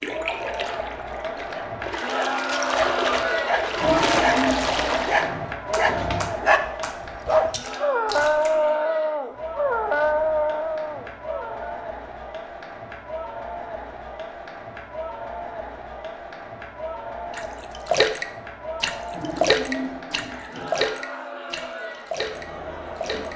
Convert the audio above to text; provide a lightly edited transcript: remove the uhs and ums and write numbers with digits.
(no speech)